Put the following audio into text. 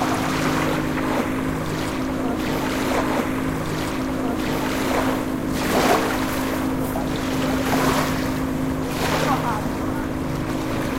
(no speech)